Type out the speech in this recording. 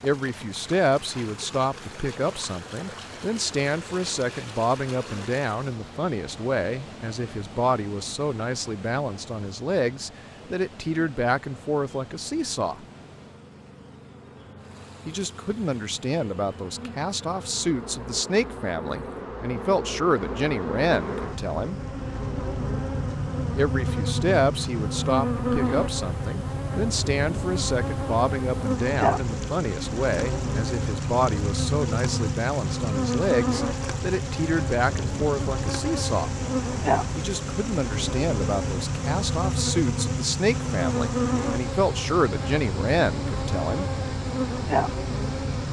Every few steps, he would stop to pick up something, then stand for a second bobbing up and down in the funniest way, as if his body was so nicely balanced on his legs that it teetered back and forth like a seesaw. He just couldn't understand about those cast-off suits of the snake family, and he felt sure that Jenny Wren could tell him. Every few steps, he would stop to pick up something, then stand for a second bobbing up and down in the funniest way, as if his body was so nicely balanced on his legs that it teetered back and forth like a seesaw. He just couldn't understand about those cast-off suits of the snake family, and he felt sure that Jenny Wren could tell him.